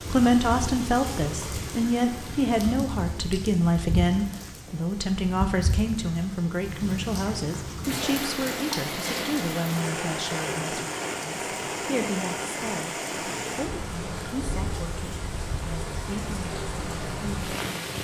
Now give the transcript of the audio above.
Clement Austin felt this, and yet he had no heart to begin life again. Though tempting offers came to him from great commercial houses, whose chiefs were eager to secure the well-known cashier of Mr. Here he had to stay. He sat working.